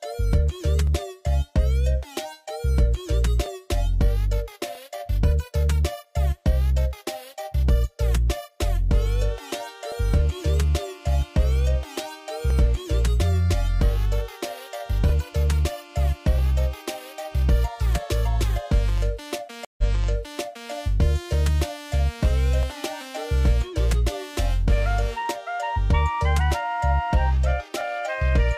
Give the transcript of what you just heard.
(no speech)